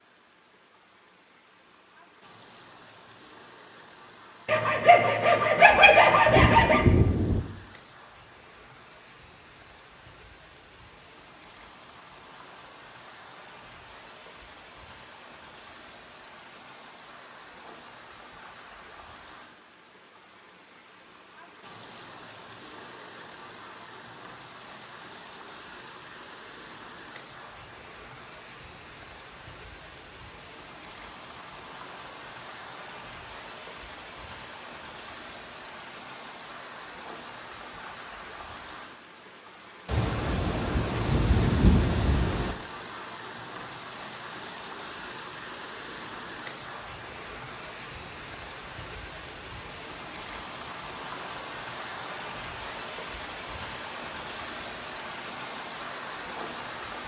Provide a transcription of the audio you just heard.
(no speech)